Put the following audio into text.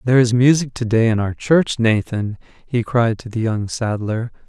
"There is music today in our church, Nathan," he cried to the young saddler,